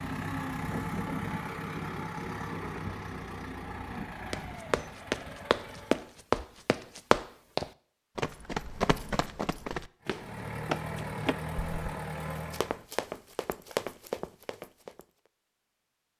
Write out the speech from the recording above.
(no speech)